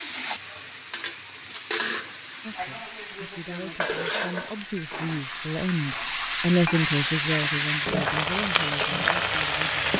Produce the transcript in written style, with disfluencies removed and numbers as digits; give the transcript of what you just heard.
Some obviously useful end, unless in cases where it is uncertain or intelligent.